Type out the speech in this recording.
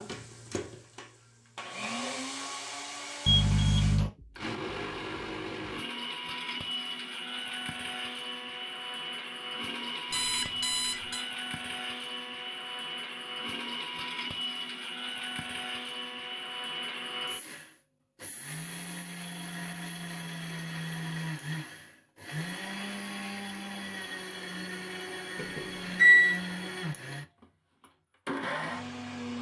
(no speech)